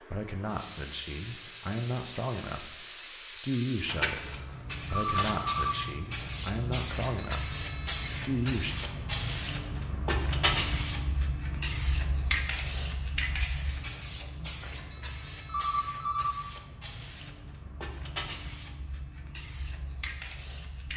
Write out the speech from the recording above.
But I cannot, said she. I am not strong enough. Do you shut it. But I cannot, said she. I am not strong enough. Do you shut it.